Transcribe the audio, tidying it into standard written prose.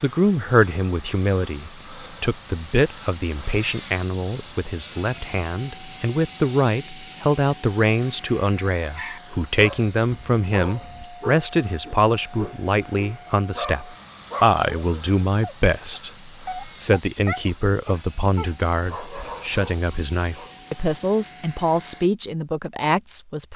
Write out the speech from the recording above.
The groom heard him with humility, took the bit of the impatient animal with his left hand, and with the right held out the reins to Andrea, who, taking them from him, rested his polished boot lightly on the step. "I will do my best," said the innkeeper of the Pont du Gard, shutting up his knife. Epistles and Paul's speech in the book of Acts was